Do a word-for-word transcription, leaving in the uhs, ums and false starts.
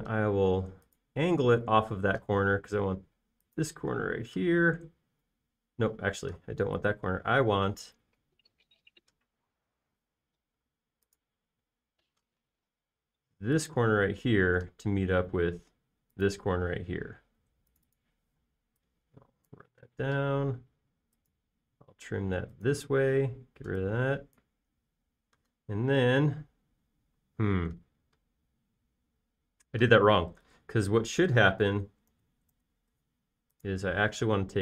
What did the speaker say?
I will angle it off of that corner because I want this corner right here. Nope, actually, I don't want that corner. I want this corner right here to meet up with this corner right here. I'll run that down. I'll trim that this way, get rid of that. And then, hmm, I did that wrong because what should happen is I actually want to take